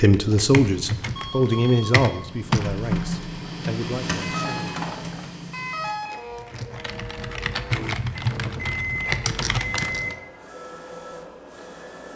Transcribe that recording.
him to the soldiers, holding him in his arms before their ranks. They would like their share.